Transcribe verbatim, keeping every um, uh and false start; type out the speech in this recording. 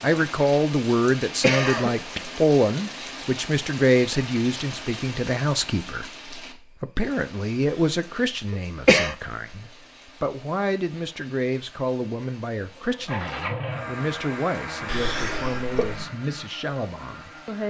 I recalled the word that sounded like Polen, which Mister Graves had used in speaking to the housekeeper. Apparently it was a Christian name of some kind. But why did Mister Graves call the woman by her Christian name when Mister Weiss addressed her formally as Missus Schallibaum?